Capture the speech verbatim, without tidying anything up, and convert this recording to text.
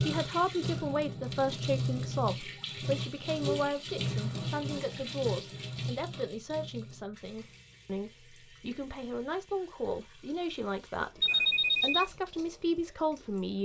She had hardly given way to the first choking sob when she became aware of Dixon standing at her drawers and evidently searching for something. You can pay her a nice long call, you know she likes that, and ask after Miss Phoebe's cold from me.